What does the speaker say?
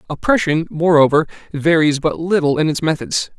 Oppression, moreover, varies but little in its methods.